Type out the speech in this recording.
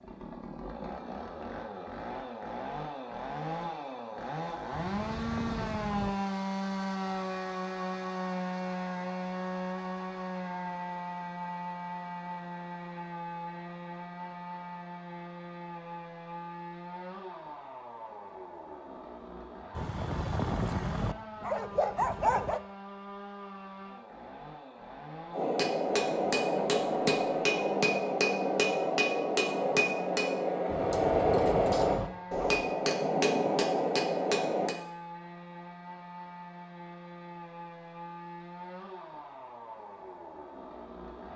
(no speech)